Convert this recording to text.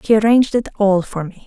He arranged it all for me.